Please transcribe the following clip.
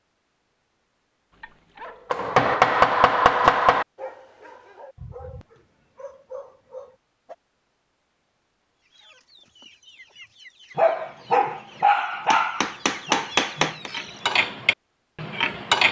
(no speech)